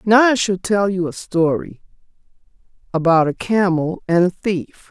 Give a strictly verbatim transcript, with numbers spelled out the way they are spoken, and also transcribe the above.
Now I shall tell you a story about a camel and a thief.